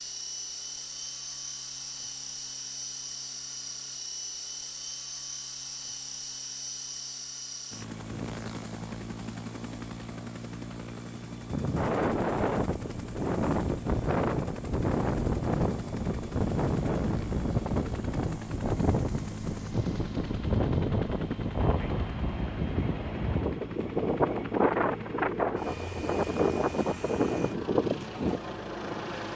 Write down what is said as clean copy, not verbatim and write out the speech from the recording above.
(no speech)